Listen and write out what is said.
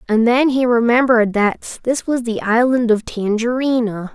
And then he remembered that this was the island of Tangerina.